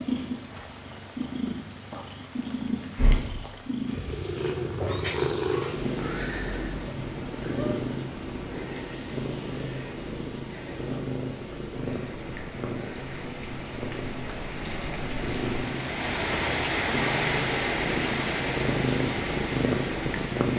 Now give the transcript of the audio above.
(no speech)